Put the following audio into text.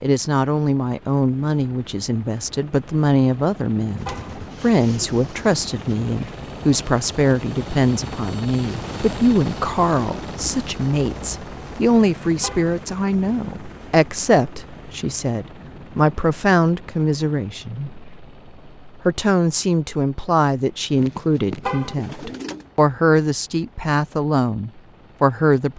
It is not only my own money which is invested, but the money of other men, friends who have trusted me and whose prosperity depends upon me. But you and Carl, such mates, the only free spirits I know. Accept, she said, my profound commiseration. Her tone seemed to imply that she included contempt. For her the steep path alone, for her the